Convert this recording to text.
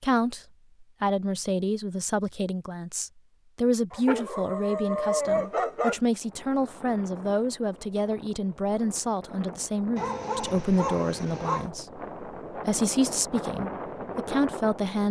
"Count," added Mercedes with a supplicating glance, "there is a beautiful Arabian custom which makes eternal friends of those who have together eaten bread and salt under the same roof, to open the doors and the blinds." As he ceased speaking, the Count felt the hand